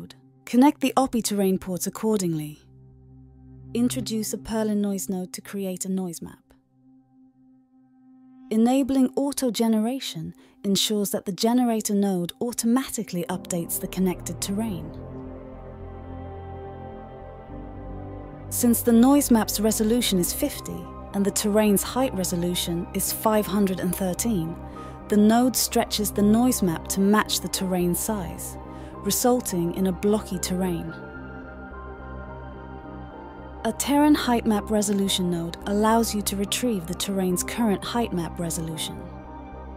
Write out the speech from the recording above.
Connect the OPI terrain ports accordingly. Introduce a Perlin noise node to create a noise map. Enabling auto-generation ensures that the generator node automatically updates the connected terrain. Since the noise map's resolution is 50 and the terrain's height resolution is 513, the node stretches the noise map to match the terrain size, resulting in a blocky terrain. A Terrain Height Map Resolution node allows you to retrieve the terrain's current height map resolution.